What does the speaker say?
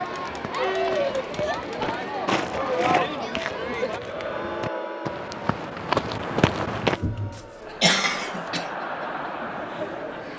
(no speech)